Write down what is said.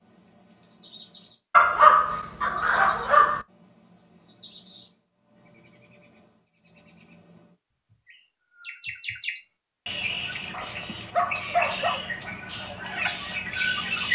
(no speech)